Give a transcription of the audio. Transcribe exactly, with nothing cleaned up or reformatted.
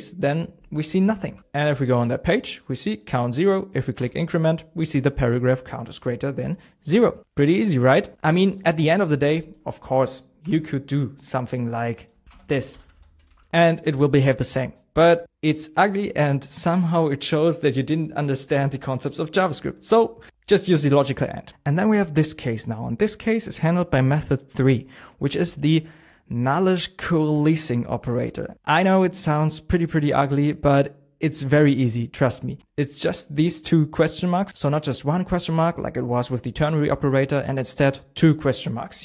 then we see nothing. And if we go on that page, we see count zero. If we click increment, we see the paragraph count is greater than zero. Pretty easy, right? I mean, at the end of the day, of course, you could do something like this and it will behave the same. But it's ugly and somehow it shows that you didn't understand the concepts of JavaScript. So just use the logical AND. And then we have this case now. And this case is handled by method three, which is the nullish coalescing operator. I know it sounds pretty, pretty ugly, but it's very easy, trust me. It's just these two question marks. So not just one question mark like it was with the ternary operator, and instead two question marks.